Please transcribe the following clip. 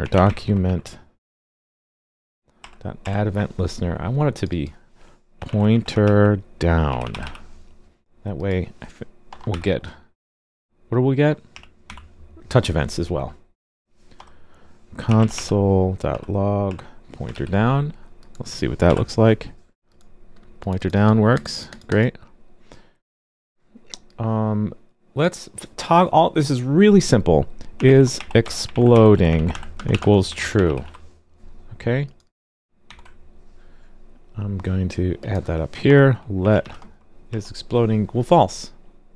or document.add event listener. I want it to be pointer down. That way we'll get, what do we get? Touch events as well. Console.log pointer down. Let's see what that looks like. Pointer down works. Great. Let's toggle. This is really simple. Is exploding equals true. Okay. I'm going to add that up here. Let is exploding equal false.